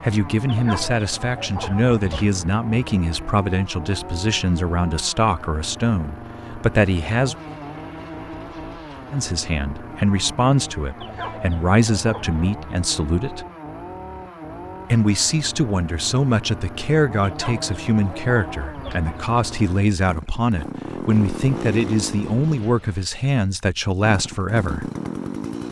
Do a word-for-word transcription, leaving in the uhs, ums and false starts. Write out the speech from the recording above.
Have you given him the satisfaction to know that he is not making his providential dispositions around a stock or a stone, but that he has his hand and responds to it and rises up to meet and salute it? And we cease to wonder so much at the care God takes of human character and the cost he lays out upon it when we think that it is the only work of his hands that shall last forever.